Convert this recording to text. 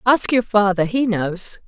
Ask your father, he knows.